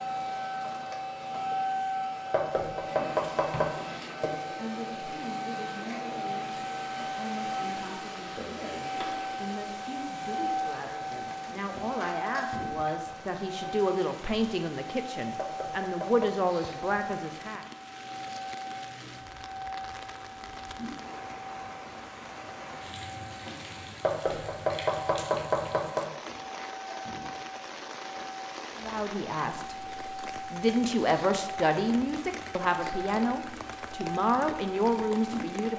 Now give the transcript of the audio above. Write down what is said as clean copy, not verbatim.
That he should do a little painting in the kitchen, and the wood is all as black as his hat. Aloud he asked, "Didn't you ever study music? You'll have a piano tomorrow in your rooms for you to